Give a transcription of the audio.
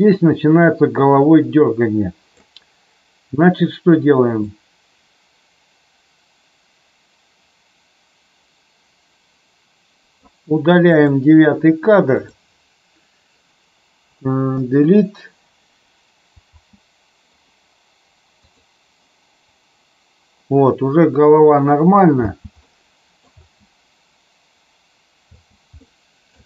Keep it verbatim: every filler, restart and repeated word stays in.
Здесь начинается головой дергание. Значит, что делаем? Удаляем девятый кадр. Delete. Вот, уже голова нормальная.